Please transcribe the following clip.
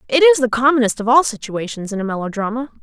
It is the commonest of all situations in a melodrama.